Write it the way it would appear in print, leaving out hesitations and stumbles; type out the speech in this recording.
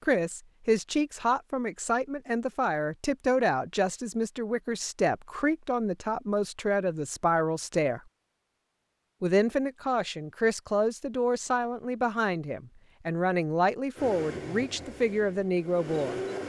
Chris, his cheeks hot from excitement and the fire, tiptoed out just as Mr. Wicker's step creaked on the topmost tread of the spiral stair. With infinite caution, Chris closed the door silently behind him and, running lightly forward, reached the figure of the Negro boy.